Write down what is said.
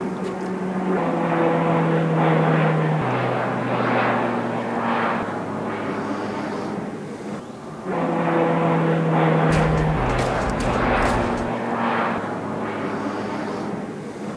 (no speech)